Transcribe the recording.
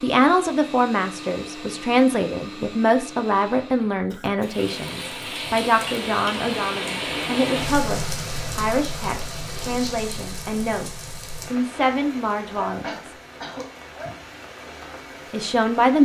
The Annals of the Four Masters was translated with most elaborate and learned annotations by Dr. John O'Donovan, and it was published, Irish text, translation, and notes, in 7 large volumes. Is shown by the